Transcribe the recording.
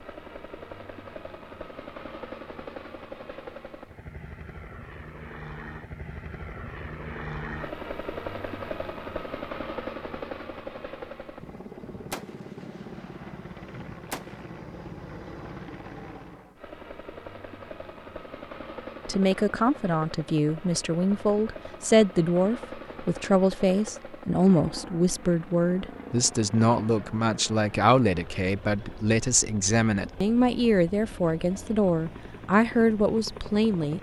To make a confidant of you, Mr. Wingfold, said the dwarf, with troubled face, an almost whispered word. This does not look much like our letter, Kay, but let us examine it. Laying my ear, therefore, against the door, I heard what was plainly